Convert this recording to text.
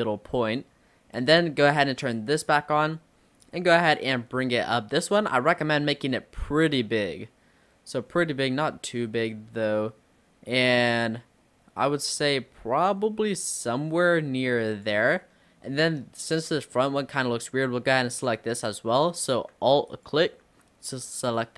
little point, and then go ahead and turn this back on and go ahead and bring it up. This one I recommend making it pretty big, so pretty big, not too big though, and I would say probably somewhere near there. And then since this front one kind of looks weird, we'll go ahead and select this as well, so alt click to select